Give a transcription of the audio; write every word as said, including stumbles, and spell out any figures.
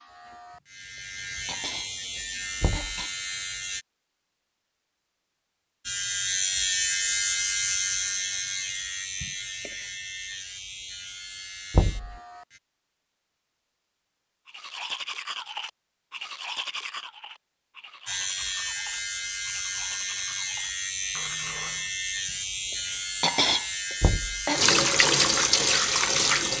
(no speech)